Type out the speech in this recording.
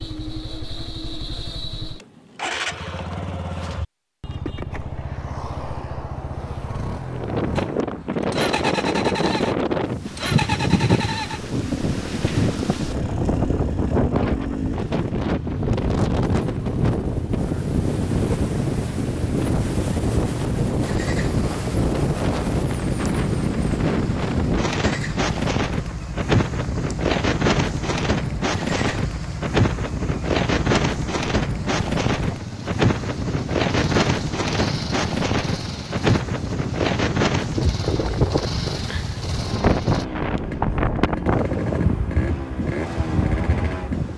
(no speech)